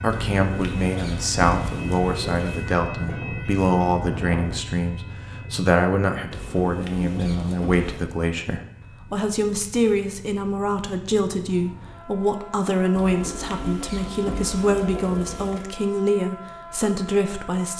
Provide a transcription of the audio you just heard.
Our camp was made on the south and lower side of the delta, below all the draining streams, so that I would not have to ford any of them on their way to the glacier. Or has your mysterious inamorata jilted you, or what other annoyance has happened to make you look as woebegone as old King Lear, sent adrift by his